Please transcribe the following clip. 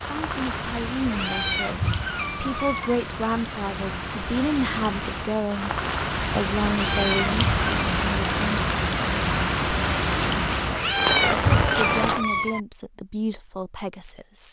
Something of Kyrene, they said. People's great-grandfathers had been in the habit of going as long as they were youthful and returning. I thought of getting a glimpse at the beautiful Pegasus.